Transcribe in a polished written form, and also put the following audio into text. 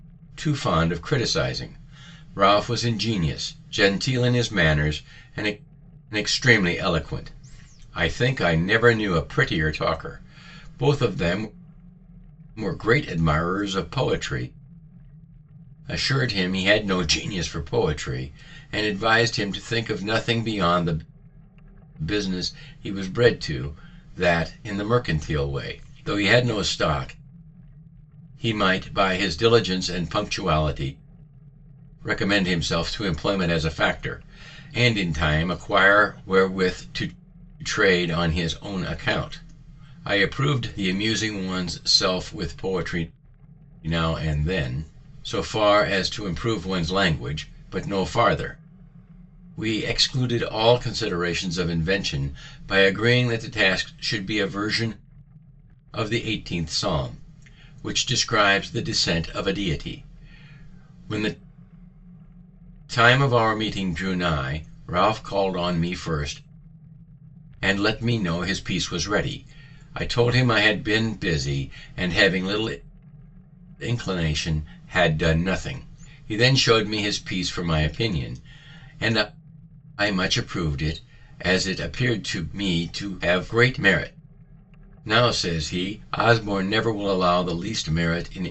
too fond of criticising. Ralph was ingenious, genteel in his manners, and extremely eloquent. I think I never knew a prettier talker. Both of them were great admirers of poetry, assured him he had no genius for poetry, and advised him to think of nothing beyond the business he was bred to, that in the mercantile way. Though he had no stock, he might, by his diligence and punctuality, recommend himself to employment as a factor, and in time acquire wherewith to trade on his own account. I approved the amusing one's self with poetry now and then, so far as to improve one's language, but no farther. We excluded all considerations of invention by agreeing that the task should be a version of the 18th Psalm, which describes the descent of a deity. When the time of our meeting drew nigh, Ralph called on me first, and let me know his piece was ready. I told him I had been busy, and having little inclination, had done nothing. He then showed me his piece for my opinion, and I much approved it, as it appeared to me to have great merit. Now, says he, Osborne never will allow the least merit in